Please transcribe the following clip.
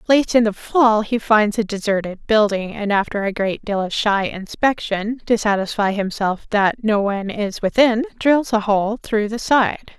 Late in the fall, he finds a deserted building, and after a great deal of shy inspection, to satisfy himself that no one is within, drills a hole through the side.